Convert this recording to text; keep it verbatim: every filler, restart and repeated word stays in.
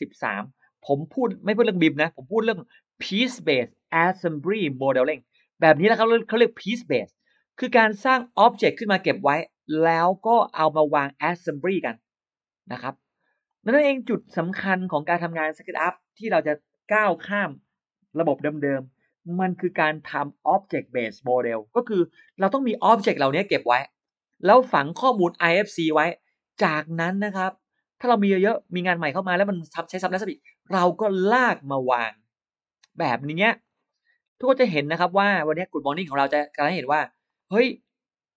สิบสามผมพูดไม่พูดเรื่อง บี ไอ เอ็ม นะผมพูดเรื่อง piece based assembly modeling แบบนี้นะครับเขาเรียก piece based คือการสร้าง object ขึ้นมาเก็บไว้แล้วก็เอามาวาง assembly กันนะครับนั่นเองจุดสำคัญของการทำงาน SketchUp ที่เราจะก้าวข้ามระบบเดิมๆมันคือการทำ object based model ก็คือเราต้องมี object เหล่านี้เก็บไว้แล้วฝังข้อมูล ไอ เอฟ ซี ไว้จากนั้นนะครับถ้าเรามีเยอะๆมีงานใหม่เข้ามาแล้วมันใช้ซ้ำแล้วซ้ำอีกเราก็ลากมาวางแบบนี้ทุกคนจะเห็นนะครับว่าวันนี้ Good Morning ของเราจะการให้เห็นว่าเฮ้ย